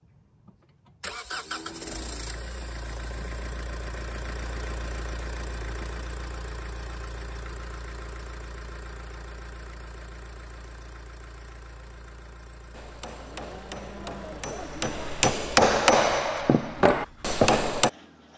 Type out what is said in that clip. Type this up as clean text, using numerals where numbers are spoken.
(no speech)